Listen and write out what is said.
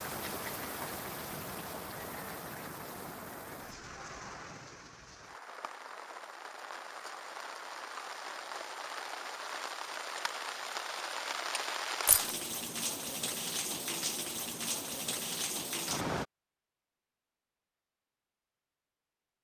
(no speech)